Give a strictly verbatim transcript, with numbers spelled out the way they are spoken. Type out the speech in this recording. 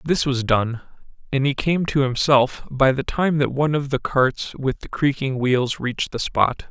This was done, and he came to himself by the time that one of the carts with the creaking wheels reached the spot.